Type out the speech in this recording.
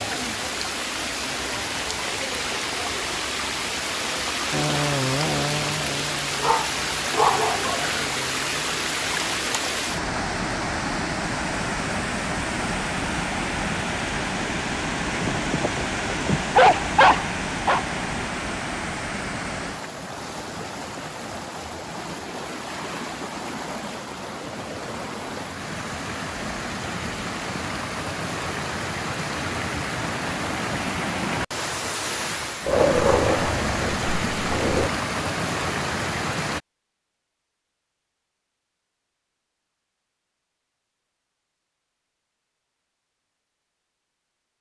(no speech)